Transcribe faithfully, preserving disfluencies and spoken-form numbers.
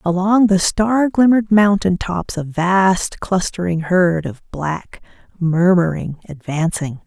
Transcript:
Along the star-glimmered mountain tops, a vast clustering herd of black, murmuring, advancing.